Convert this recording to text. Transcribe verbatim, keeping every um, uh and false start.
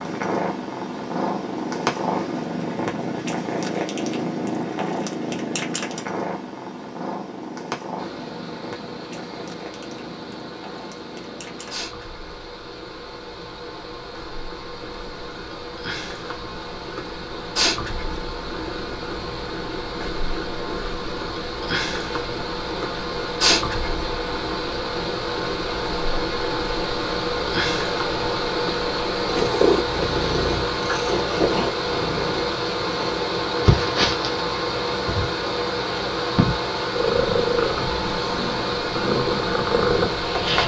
(no speech)